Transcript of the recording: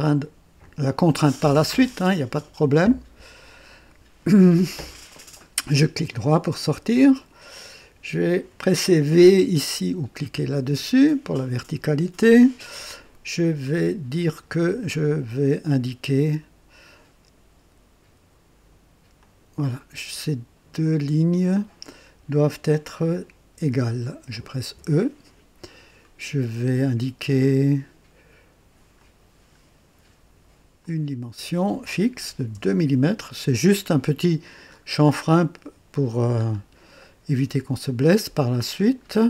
la contrainte par la suite, il n'y a pas de problème. Je clique droit pour sortir. Je vais presser V ici ou cliquer là-dessus pour la verticalité. Je vais dire que je vais indiquer, voilà, ces deux lignes doivent être égales. Je presse E. Je vais indiquer une dimension fixe de 2 mm. C'est juste un petit chanfrein pour éviter qu'on se blesse par la suite.